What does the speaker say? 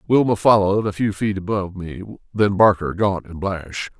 Wilma followed a few feet above me, then Barker, Gaunt, and Blash.